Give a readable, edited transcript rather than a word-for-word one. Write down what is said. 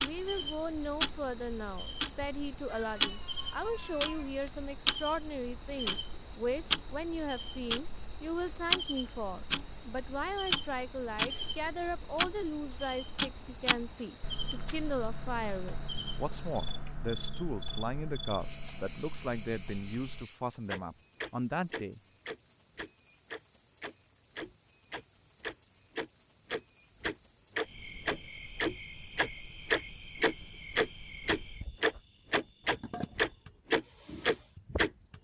We will go no further now, said he to Aladdin. I will show you here some extraordinary things, which, when you have seen, you will thank me for. But while I strike a light, gather up all the loose dry sticks you can see, to kindle a fire with. What's more, there's tools lying in the car that looks like they'd been used to fasten them up. On that day,